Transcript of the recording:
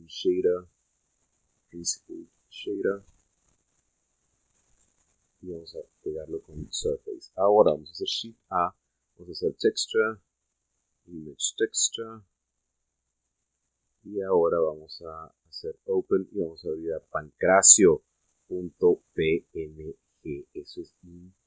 shader, principled shader, y vamos a pegarlo con Surface. Ahora vamos a hacer Shift A, vamos a hacer Texture, Image Texture, y ahora vamos a hacer Open y vamos a abrir a pancracio.png. Eso es